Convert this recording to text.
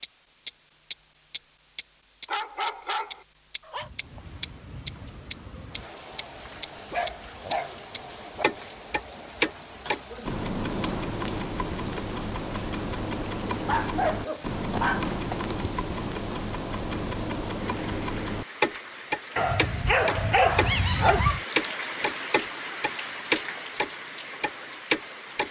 (no speech)